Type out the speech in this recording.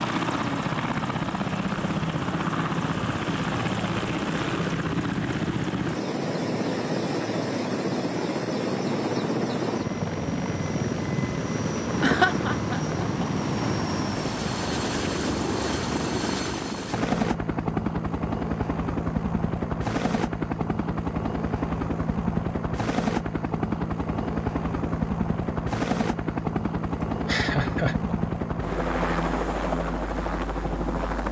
(no speech)